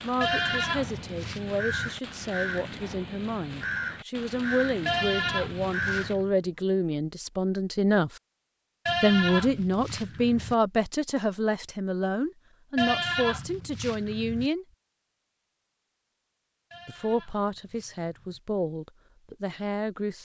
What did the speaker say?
Margaret was hesitating whether she should say what was in her mind. She was unwilling to irritate one who was already gloomy and despondent enough. Then would it not have been far better to have left him alone, and not forced him to join the Union? The fore part of his head was bald, but the hair grew